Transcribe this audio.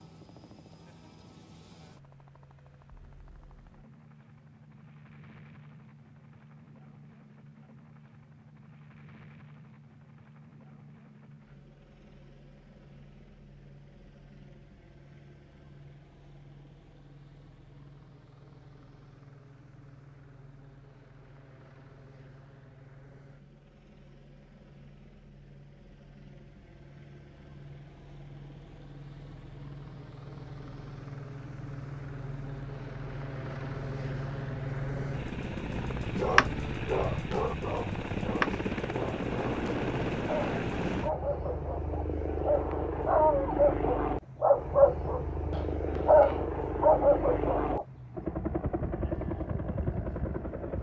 (no speech)